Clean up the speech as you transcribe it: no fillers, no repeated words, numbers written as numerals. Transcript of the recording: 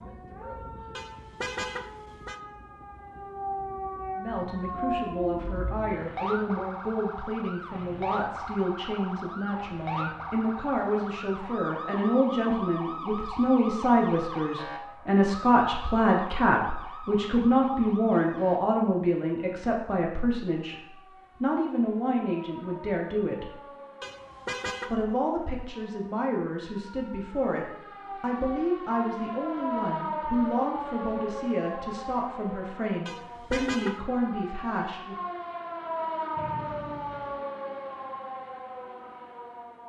Melt in the crucible of her ire a little more gold plating from the wrought steel chains of matrimony. In the car was a chauffeur and an old gentleman with snowy side whiskers and a Scotch plaid cap, which could not be worn while automobiling except by a personage. Not even a wine agent would dare do it. But of all the picture's admirers who stood before it, I believe I was the only one who longed for Boadicea to stop from her frame, bringing me corned beef hash